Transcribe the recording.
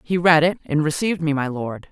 He read it and received me, my lord.